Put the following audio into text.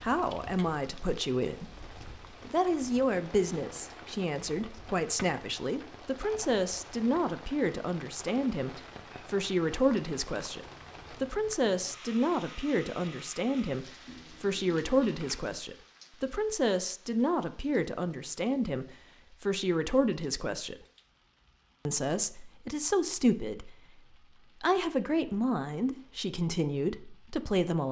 "How am I to put you in?" "That is your business," she answered, quite snappishly. The princess did not appear to understand him, for she retorted his question. The princess did not appear to understand him, for she retorted his question. The princess did not appear to understand him, for she retorted his question. "Princess, it is so stupid. I have a great mind," she continued, "to play them all